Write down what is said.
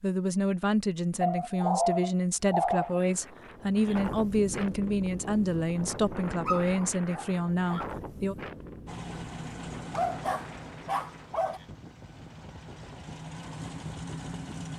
though there was no advantage in sending Friant's division instead of Claparède's, and even an obvious inconvenience and delay in stopping Claparède and sending Friant now.